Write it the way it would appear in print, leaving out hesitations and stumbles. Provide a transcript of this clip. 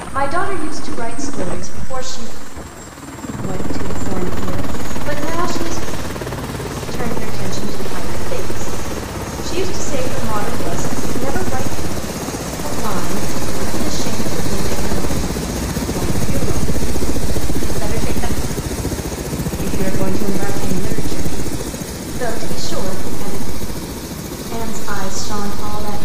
My daughter used to write stories before she went to a foreign field, but now she's turned her attention to higher things. She used to say her motto was, never write a line or be ashamed of being ignorant. Better take that if you're going to embark in literature. Though, to be sure, and Anne's eyes shone all that